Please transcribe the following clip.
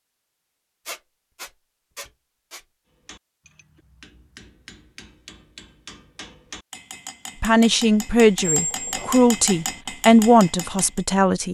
punishing perjury, cruelty, and want of hospitality.